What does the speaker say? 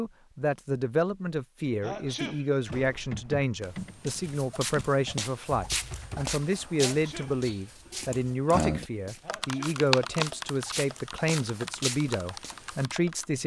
that the development of fear is the ego's reaction to danger, the signal for preparation for flight, and from this we are led to believe that in neurotic fear, the ego attempts to escape the claims of its libido and treats this